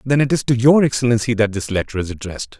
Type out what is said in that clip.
then it is to Your Excellency that this letter is addressed.